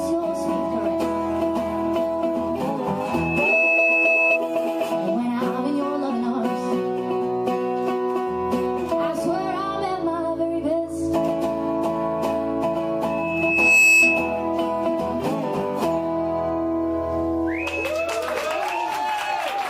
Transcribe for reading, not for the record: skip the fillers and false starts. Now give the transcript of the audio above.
(no speech)